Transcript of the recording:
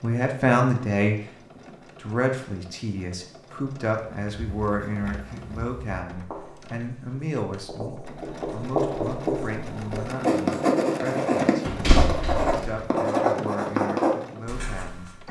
We had found the day dreadfully tedious, cooped up as we were in our low cabin, and a meal was a most wonderful break in the monotony.